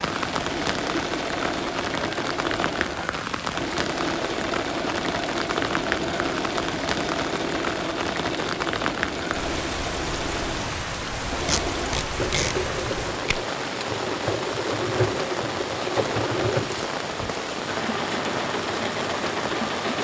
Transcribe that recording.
(no speech)